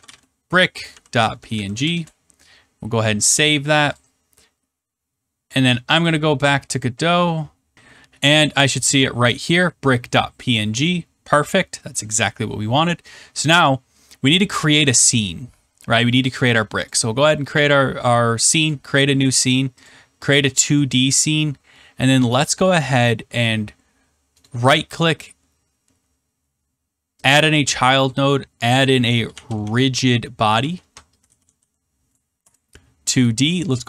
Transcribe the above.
brick.png. We'll go ahead and save that. And then I'm going to go back to Godot and I should see it right here, brick.png. Perfect. That's exactly what we wanted. So now we need to create a scene, right? We need to create our brick. So we'll go ahead and create our scene, create a new scene, create a 2D scene. And then let's go ahead and right click, add in a child node, add in a rigid body. 2D, let's